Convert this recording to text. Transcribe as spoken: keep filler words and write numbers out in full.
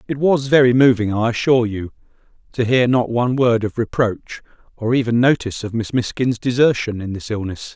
It was very moving, I assure you, to hear not one word of reproach, or even notice of Miss Miskin's desertion in this illness.